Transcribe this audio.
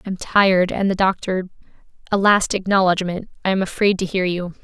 I'm tired, and the doctor, a last acknowledgement. I am afraid to hear you.